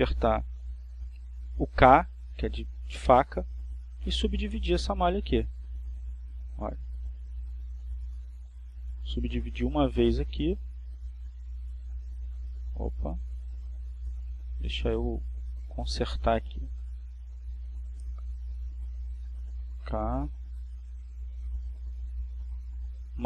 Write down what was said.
apertar o K, que é de faca, e subdividir essa malha aqui. Olha. Subdividir uma vez aqui. Opa. Deixa eu consertar aqui. K.